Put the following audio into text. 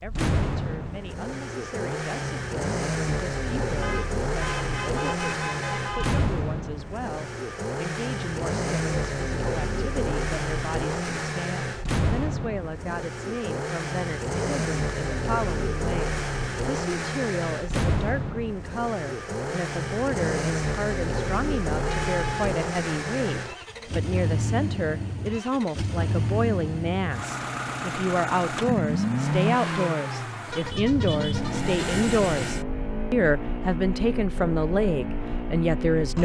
Every winter, many unnecessary deaths occur because people, especially older persons, but younger ones as well, engage in more strenuous physical activity than their bodies can stand. Venezuela got its name from Venezuela in the following way. This material is of a dark green color, and at the border is hard and strong enough to bear quite a heavy weight, but near the center, it is almost like a boiling mass. If you are outdoors, stay outdoors. If indoors, stay indoors. Here have been taken from the lake, and yet there is no